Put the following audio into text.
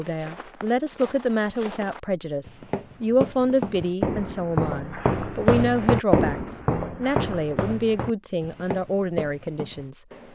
Dale. Let us look at the matter without prejudice. You are fond of Biddy, and so am I. But we know her drawbacks. Naturally, it wouldn't be a good thing under ordinary conditions.